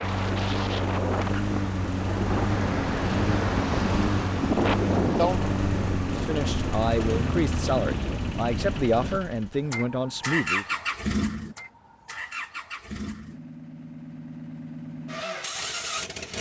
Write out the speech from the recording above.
Don't. Finished. I will increase the salary. I accepted the offer, and things went on smoothly.